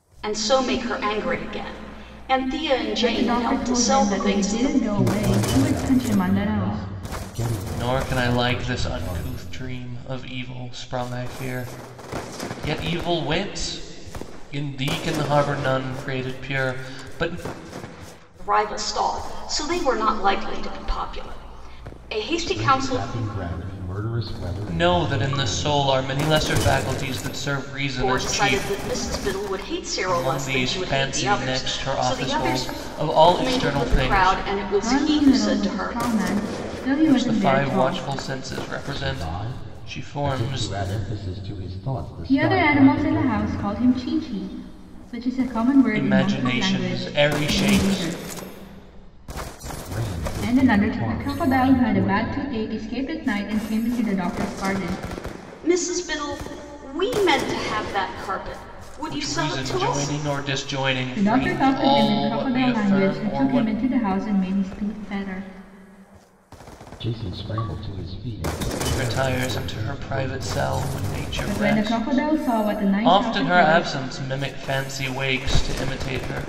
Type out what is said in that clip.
and so make her angry again. And Thea and Jane help to sell the things. Nor can I like this uncouth dream of evil sprung, I fear. Yet evil wits. Indeed can the harbor none created pure, but the rival stalled, so they were not likely to be popular. A hasty council know that in the soul are many lesser faculties that serve reason as chief. That Mrs. Biddle would hate Cyril less than she would hate the others. Next her office holds of all external things. Crowd, and it was he who said to her, which the 5 watchful senses represent. She forms. The other animals in the house called him Chi-Chi, which is a common word imaginations, in airy shapes. And another crocodile who had a bad toothache escaped at night and came into the doctor's garden. Mrs. Biddle, we meant to have that carpet. Would you sell it to us? Joining or disjoining, the doctor talked to him in crocodile language and took him into the house and made his tooth better. Jason scrambled to his feet. She retires into her private cell when nature rests. When the crocodile saw what the night often her absence mimicked fancy wakes to imitate her.